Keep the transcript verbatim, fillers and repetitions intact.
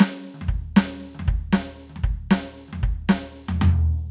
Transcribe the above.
(no speech)